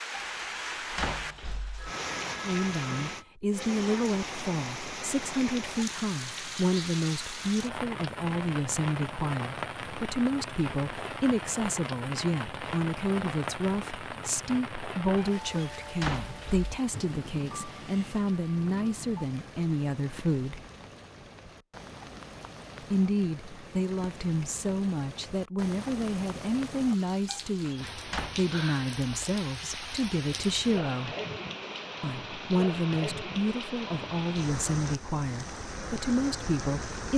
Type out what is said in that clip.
Aimed on is the Lillooet Fall, 600 feet high, one of the most beautiful of all the Yosemite quiet, but to most people inaccessible as yet on account of its rough, steep, boulder-choked canyon. They tested the cakes and found them nicer than any other food. Indeed, they loved him so much that whenever they had anything nice to eat, they denied themselves to give it to Shiro. One of the most beautiful of all the Yosemite choir, but to most people,